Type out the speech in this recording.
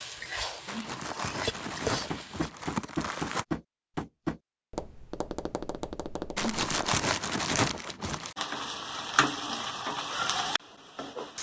(no speech)